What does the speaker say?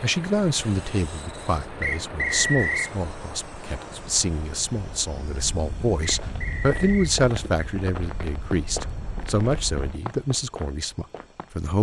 As she glanced from the table to the fireplace where the small possible kettles was singing a small song in a small voice, her inward satisfaction evidently increased, so much so indeed that Mrs. Cornby smiled. For the whole